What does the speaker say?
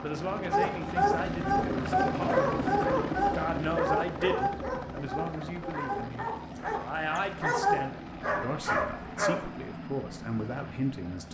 But as long as Amy thinks I didn't do some horrible thing, God knows I didn't. And as long as you believe in me, why, I can stand—" Darcy, secretly of course, and without hinting as